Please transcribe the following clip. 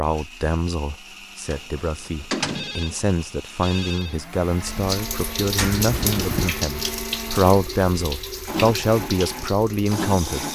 "Proud damsel," said De Bracy, incensed at finding his gallant star procured him nothing but contempt, "proud damsel, thou shalt be as proudly encountered